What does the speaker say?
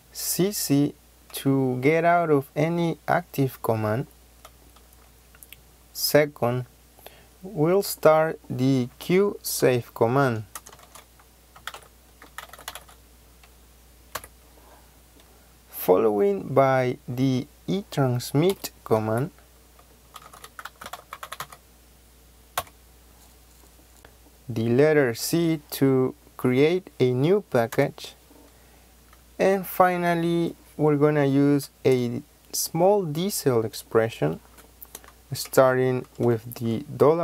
CC to get out of any active command. Second, we'll start the qsave command. Following by the etransmit command. The letter C to create a new package. And finally, we're going to use a small decel expression starting with the